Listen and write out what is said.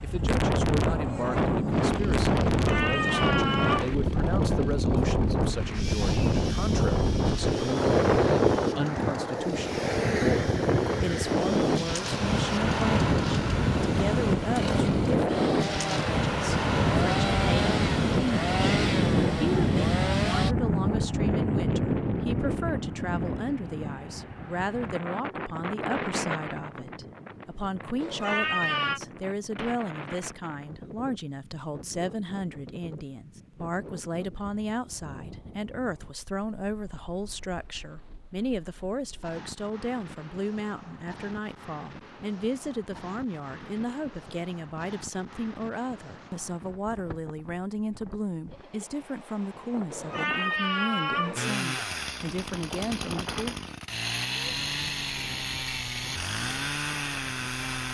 If the judges were not embarked in a conspiracy with the legislature, they would pronounce the resolutions of such a majority contrary to Supreme Court, unconstitutional. It is formed of words from the Shemitic language, together with others from different languages, such as Abraham. Peter wandered along a stream in winter. He preferred to travel under the ice rather than walk upon the upper side of it. Upon Queen Charlotte Islands, there is a dwelling of this kind, large enough to hold 700 Indians. Bark was laid upon the outside, and earth was thrown over the whole structure. Many of the forest folk stole down from Blue Mountain after nightfall and visited the farmyard in the hope of getting a bite of something or other. The coolness of a water lily rounding into bloom is different from the coolness of an evening wind in summer, and different again from the cool